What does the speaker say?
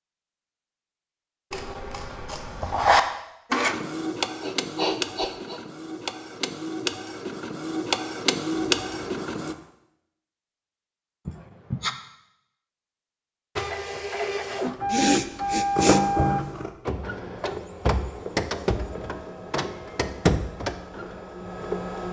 (no speech)